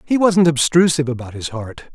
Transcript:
He wasn't obtrusive about his heart.